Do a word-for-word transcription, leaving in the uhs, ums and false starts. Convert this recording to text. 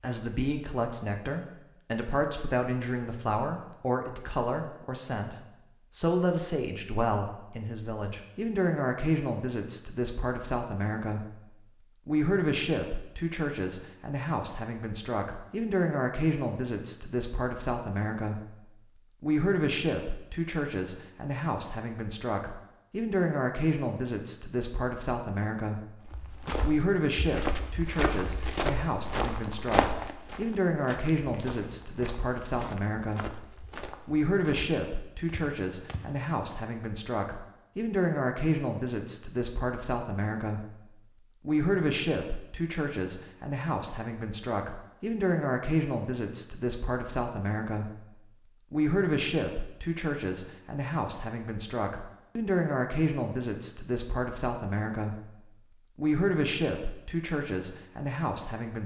As the bee collects nectar and departs without injuring the flower, or its color or scent, so let a sage dwell in his village, even during our occasional visits to this part of South America. We heard of a ship, two churches, and a house having been struck, even during our occasional visits to this part of South America. We heard of a ship, two churches, and a house having been struck, even during our occasional visits to this part of South America. We heard of a ship, two churches, and a house having been struck, even during our occasional visits to this part of South America. We heard of a ship, two churches, and a house having been struck, even during our occasional visits to this part of South America. We heard of a ship, two churches, and a house having been struck, even during our occasional visits to this part of South America. We heard of a ship, two churches, and a house having been struck, even during our occasional visits to this part of South America. We heard of a ship, two churches, and a house having been